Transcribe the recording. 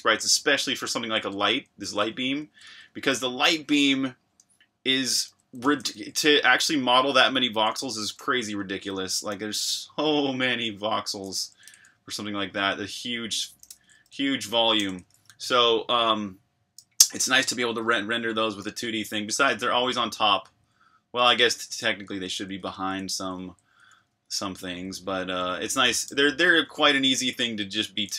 sprites, especially for something like a light, this light beam, because the light beam is, to actually model that many voxels is crazy ridiculous. Like, there's so many voxels for something like that, a huge volume. So it's nice to be able to render those with a 2D thing. Besides, they're always on top. Well, I guess technically they should be behind some things, but it's nice. They're quite an easy thing to just be